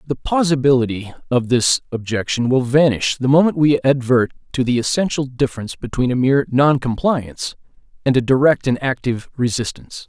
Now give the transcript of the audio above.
The plausibility of this objection will vanish the moment we advert to the essential difference between a mere non-compliance and a direct and active resistance.